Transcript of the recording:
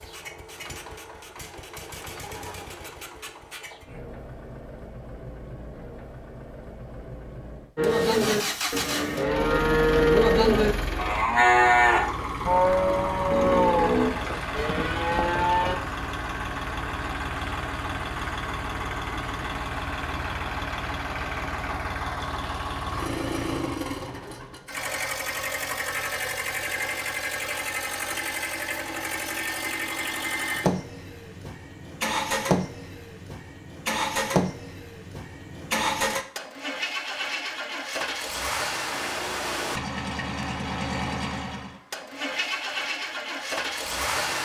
(no speech)